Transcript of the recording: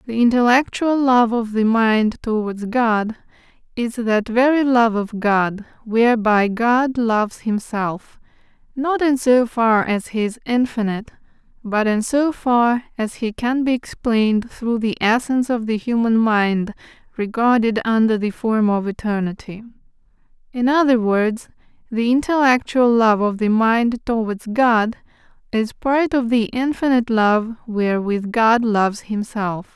The intellectual love of the mind towards God is that very love of God, whereby God loves himself, not in so far as he is infinite, but in so far as he can be explained through the essence of the human mind regarded under the form of eternity. In other words, the intellectual love of the mind towards God is part of the infinite love wherewith God loves himself.